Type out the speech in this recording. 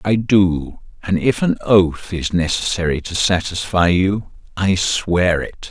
I do, and if an oath is necessary to satisfy you, I swear it.